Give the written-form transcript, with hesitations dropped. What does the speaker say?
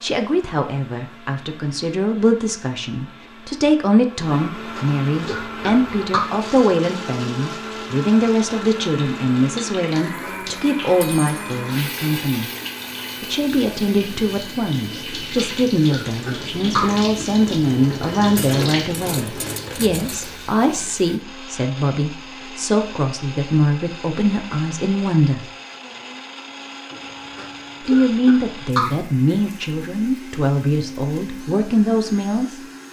She agreed, however, after considerable discussion, to take only Tom, Mary, and Peter of the Wayland family, leaving the rest of the children and Mrs. Wayland to keep old Mike Wayland company. It shall be attended to at once. Just give me your directions and I will send the men around there right away. Yes, I see, said Bobby, so crossly that Margaret opened her eyes in wonder. Do you mean that they let mere children, 12 years old, work in those mills?